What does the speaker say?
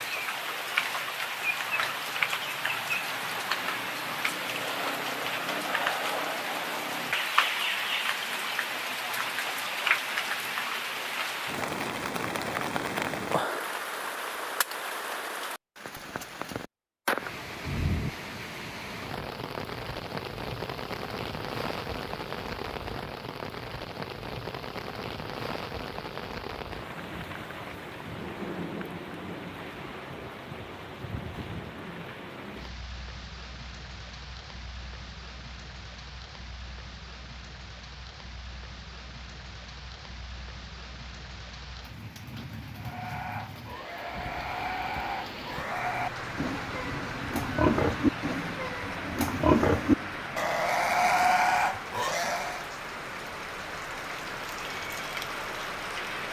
(no speech)